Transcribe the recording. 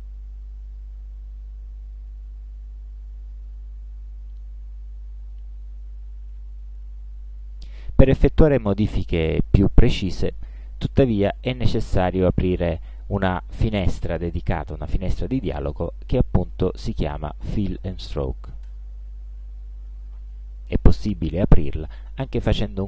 Per effettuare modifiche più precise, tuttavia, è necessario aprire una finestra dedicata, una finestra di dialogo che appunto si chiama Fill and Stroke. È possibile aprirla anche facendo